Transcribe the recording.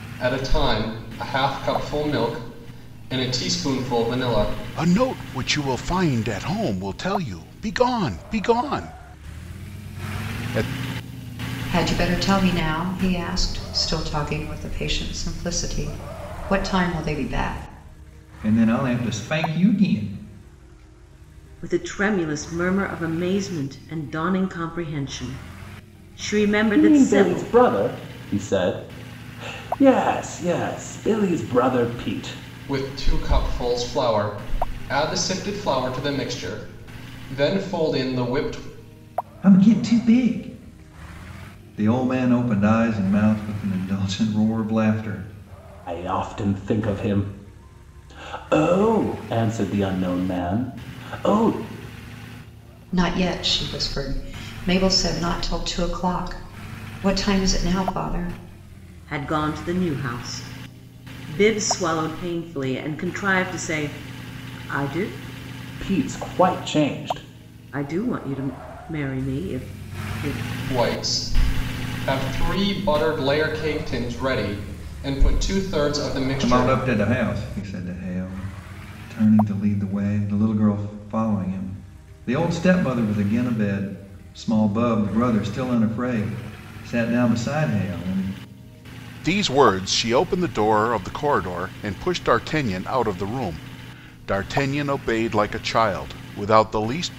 at a time, a half cup full milk, and a teaspoonful vanilla. A note which you will find at home will tell you, "Be gone, be gone." Had you better tell me now, he asked, still talking with the patient simplicity. What time will they be back? And then I'll have to spank you again. With a tremulous murmur of amazement and dawning comprehension, she remembered that Sybil... Billy's brother, he said. Yes, Billy's brother Pete. With 2 cupfuls flour, add the sifted flour to the mixture. Then fold in the whipped... I'm getting too big. The old man opened eyes and mouth with an indulgent roar of laughter. I often think of him. Oh, answered the unknown man. Oh. Not yet, she whispered. Mabel said not till 2 o'clock. What time is it now, Father? Had gone to the new house. Bibbs swallowed painfully and contrived to say, I do. Pete's quite changed. I do want you to marry me if... Whites. Have 3 buttered layer cake tins ready and put 2/3 of the mixture... Come on up to the house, he said to Hale, turning to lead the way, the little girl following him. The old stepmother was again abed. Small Bub, the brother, still unafraid, sat down beside Hale and... These words, she opened the door of the corridor and pushed D'Artagnan out of the room. D'Artagnan obeyed like a child, without the least